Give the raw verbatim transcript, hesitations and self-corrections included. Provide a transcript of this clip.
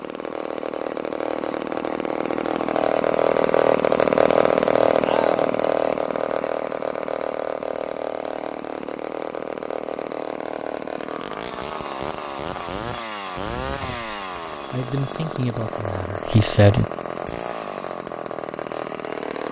I've been thinking about the matter, he said.